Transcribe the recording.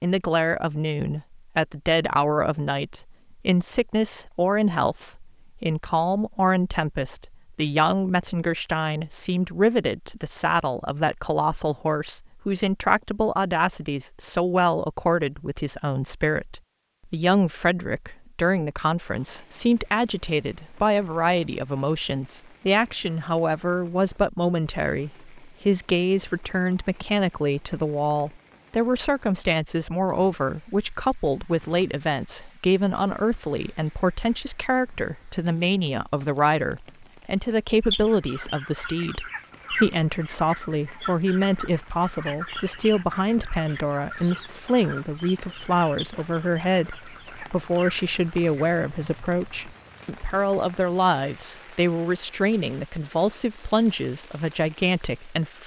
in the glare of noon, at the dead hour of night, in sickness or in health, in calm or in tempest, the young Metzengerstein seemed riveted to the saddle of that colossal horse whose intractable audacities so well accorded with his own spirit. The young Frederick, during the conference, seemed agitated by a variety of emotions. The action, however, was but momentary. His gaze returned mechanically to the wall. There were circumstances, moreover, which, coupled with late events, gave an unearthly and portentous character to the mania of the rider, and to the capabilities of the steed. He entered softly, for he meant, if possible, to steal behind Pandora and fling the wreath of flowers over her head, before she should be aware of his approach. In peril of their lives, they were restraining the convulsive plunges of a gigantic and